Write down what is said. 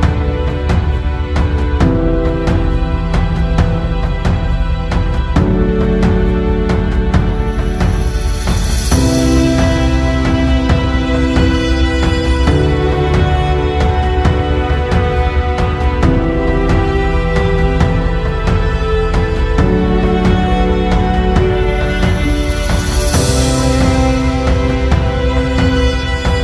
(no speech)